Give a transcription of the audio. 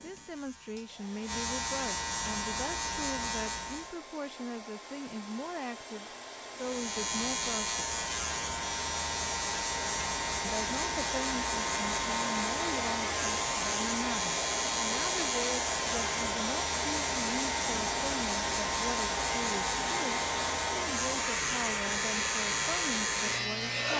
This demonstration may be robust, and thus prove that in proportion as a thing is more active, so is it more prosperous. Does not a premises contain more electricity than another? In other words, that we do not choose to use for affirmance that what is true is true, any greater power than for affirmance that what is false.